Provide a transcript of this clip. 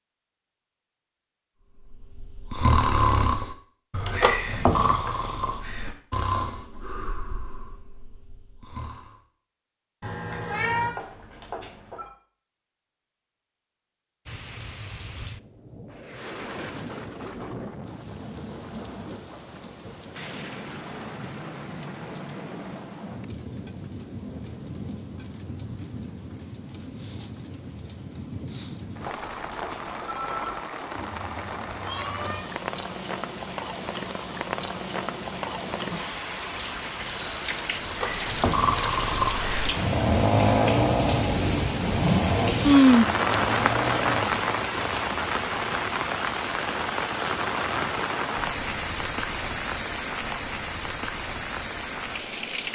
(no speech)